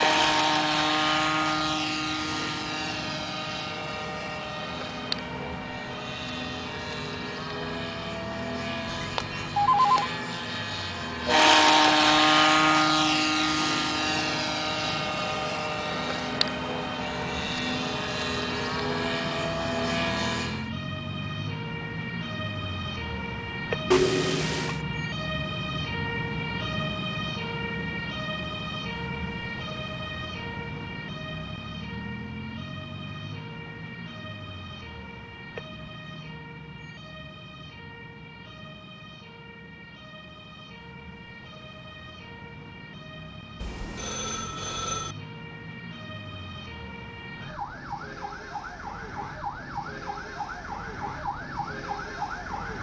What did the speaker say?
(no speech)